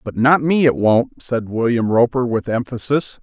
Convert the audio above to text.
"But not me, it won't," said William Roper with emphasis.